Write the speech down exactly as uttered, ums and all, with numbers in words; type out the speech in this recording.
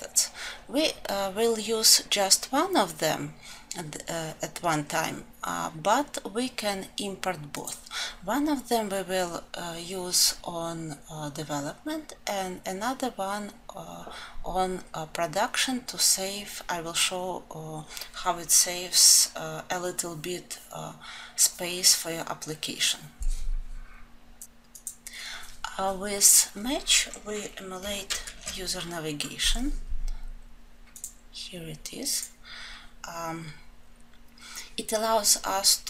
methods. We uh, will use just one of them at, uh, at one time, uh, but we can import both. One of them we will uh, use on uh, development, and another one uh, on uh, production to save. I will show uh, how it saves uh, a little bit uh, space for your application. Uh, with Match we emulate user navigation. Here it is. Um, it allows us